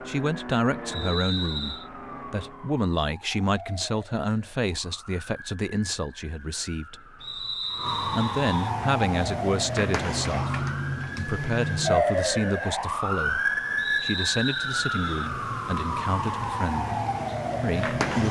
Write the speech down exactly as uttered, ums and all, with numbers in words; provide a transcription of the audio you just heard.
She went direct to her own room, that, woman-like, she might consult her own face as to the effects of the insult she had received. And then, having as it were steadied herself, and prepared herself for the scene that was to follow, she descended to the sitting room and encountered her friend. Harry,